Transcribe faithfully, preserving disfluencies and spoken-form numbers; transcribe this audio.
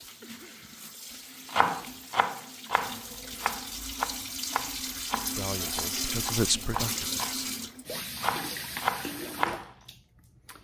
valuable because of its production.